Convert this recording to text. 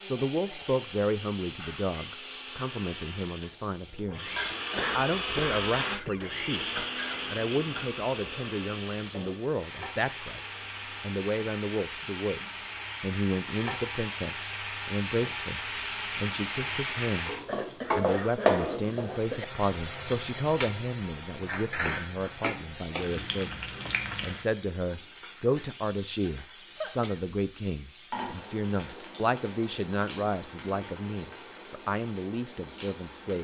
So the wolf spoke very humbly to the dog, complimenting him on his fine appearance. "I don't care a rap for your feasts, and I wouldn't take all the tender young lambs in the world at that price." And away ran the wolf to the woods, and he went in to the princess and embraced her, and she kissed his hands, and they wept in the standing place of parting. So she called a handmaid that was with her in her apartment by way of service, and said to her, "Go to Ardashir, son of the great king, and fear not. The like of thee should not rise to the like of me, for I am the least of servants' slaves.